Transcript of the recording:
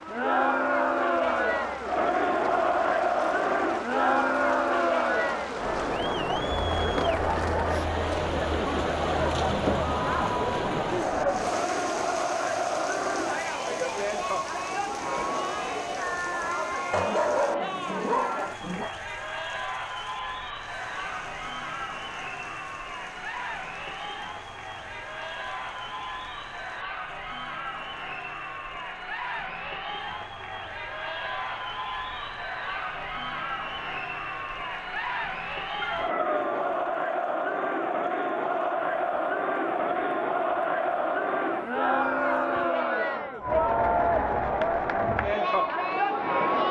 (no speech)